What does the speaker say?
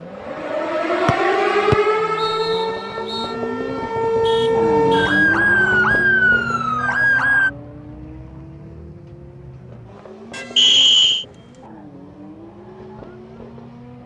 (no speech)